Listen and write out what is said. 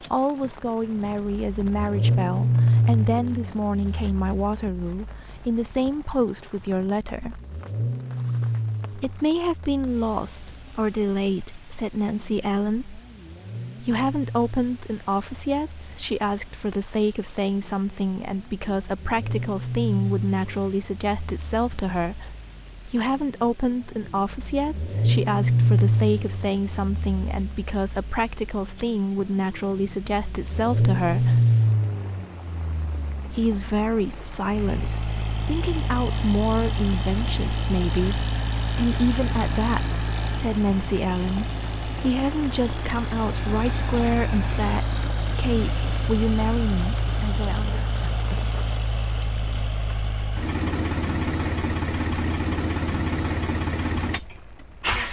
All was going merry as a marriage bell, and then this morning came my Waterloo, in the same post with your letter." "It may have been lost or delayed," said Nancy Ellen. "You haven't opened an office yet?" she asked for the sake of saying something and because a practical theme would naturally suggest itself to her. "You haven't opened an office yet?" she asked for the sake of saying something and because a practical theme would naturally suggest itself to her. "He is very silent, thinking out more inventions, maybe, and even at that," said Nancy Ellen, "he hasn't just come out right square and said, 'Kate, will you marry me?' as I understood."